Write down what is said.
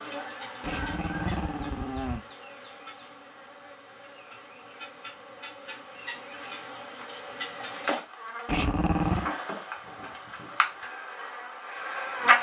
(no speech)